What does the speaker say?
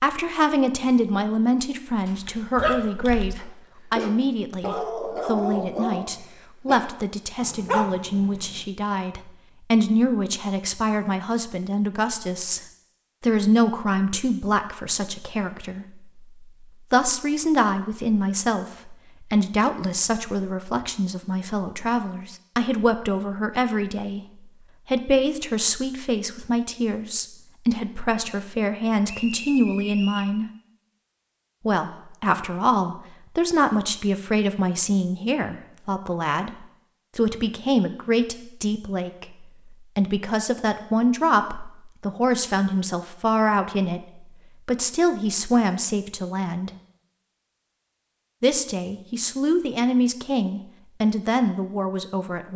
After having attended my lamented friend to her early grave, I immediately, though late at night, left the detested village in which she died, and near which had expired my husband and Augustus. There is no crime too black for such a character. Thus reasoned I within myself, and doubtless such were the reflections of my fellow travelers. I had wept over her every day, had bathed her sweet face with my tears, and had pressed her fair hand continually in mine. Well, after all, there's not much to be afraid of my seeing here, thought the lad. So it became a great deep lake, and because of that one drop, the horse found himself far out in it, but still he swam safe to land. This day he slew the enemy's king, and then the war was over at